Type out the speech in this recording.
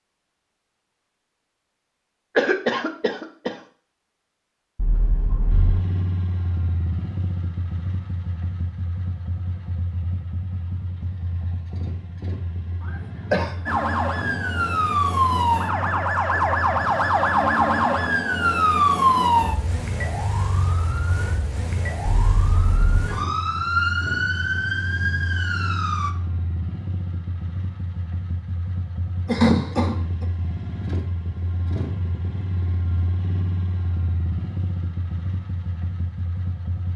(no speech)